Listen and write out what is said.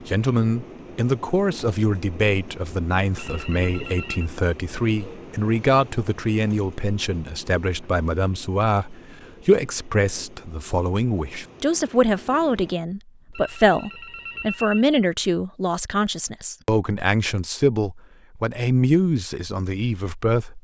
Gentlemen, in the course of your debate of the 9th of May 1833, in regard to the triennial pension established by Madame Suard, you expressed the following wish. Joseph would have followed again, but fell, and for a minute or two lost consciousness. Spoke an ancient sibyl, when a muse is on the eve of birth,